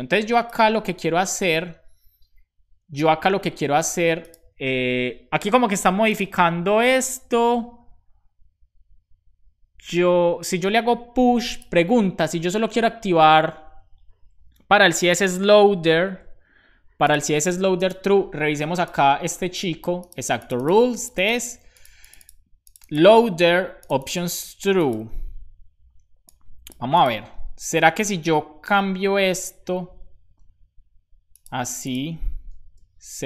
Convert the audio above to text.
Entonces yo acá lo que quiero hacer, aquí como que está modificando esto. Si yo le hago push, pregunta, si yo solo quiero activar para el CSS Loader, true, revisemos acá este chico, exacto, rules, test, loader, options true. Vamos a ver, ¿será que si yo cambio esto así,